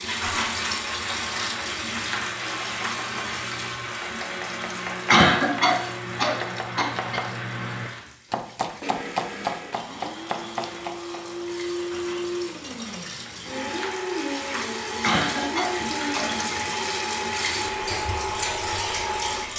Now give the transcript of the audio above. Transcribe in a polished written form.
(no speech)